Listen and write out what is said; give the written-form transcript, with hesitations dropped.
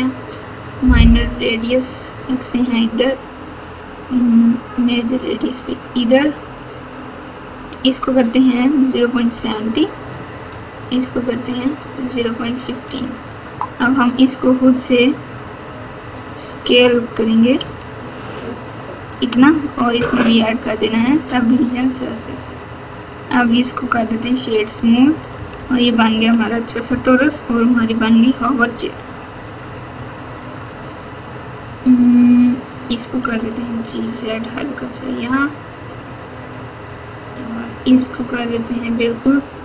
Minor radius रखते हैं इधर, मेजर रेडियस पे इधर, इसको करते हैं 0.70, इसको करते हैं 0.15। अब हम इसको खुद से स्केल करेंगे इतना, और इसमें भी ऐड कर देना है सब डिवीजन सरफेस। अब इसको कर देते हैं शेड स्मूथ, और ये बन गया हमारा अच्छा सा टोरस, और हमारी बन गई हॉवर चेयर। इसको कर देते हैं GZ हल्का सा यहाँ, और इसको कर देते हैं बिल्कुल